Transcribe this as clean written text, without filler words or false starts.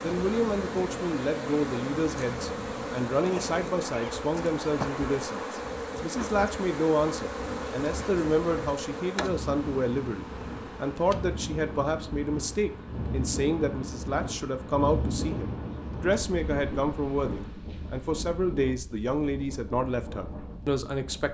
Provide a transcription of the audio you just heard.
Then William and the coachman let go the leaders' heads and, running side by side, swung themselves into their seats. Mrs. Latch made no answer, and Esther remembered how she hated her son to wear livery, and thought that she had perhaps made a mistake in saying that Mrs. Latch should have come out to see him. The dressmaker had come from Worthing, and for several days the young ladies had not left her. It was unexpected.